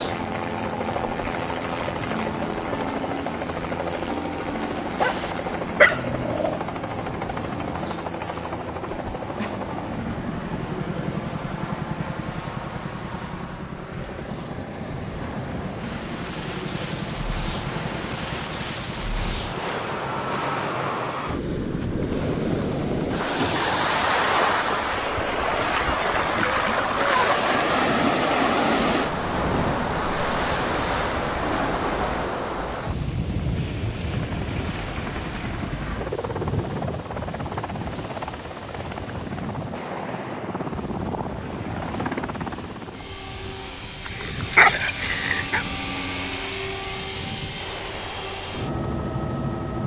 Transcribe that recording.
(no speech)